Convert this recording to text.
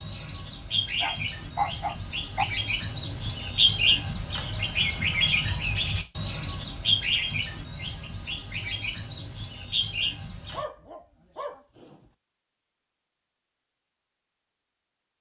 (no speech)